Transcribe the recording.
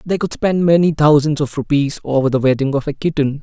They could spend many thousands of rupees over the wedding of a kitten.